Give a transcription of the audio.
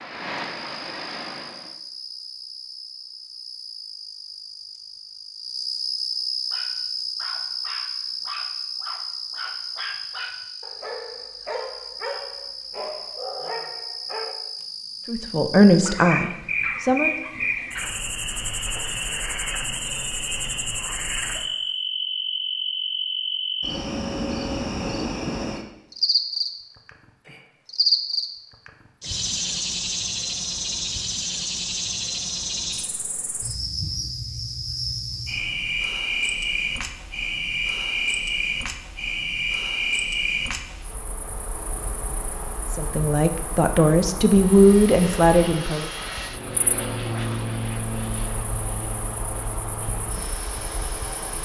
Truthful, earnest eye. Summer? Something like, thought Doris, to be wooed and flattered in poetry.